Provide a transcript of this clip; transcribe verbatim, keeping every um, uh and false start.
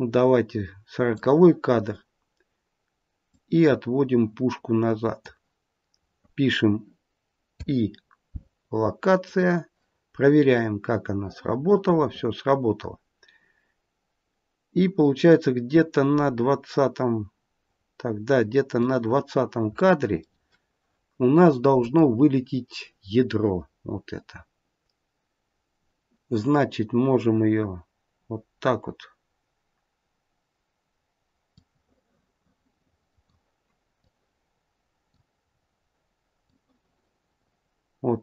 Ну, давайте сороковой кадр. И отводим пушку назад. Пишем и локация. Проверяем, как она сработала. Все сработало. И получается где-то на двадцатом, тогда где-то на двадцатом кадре у нас должно вылететь ядро. Вот это. Значит, можем ее вот так вот вот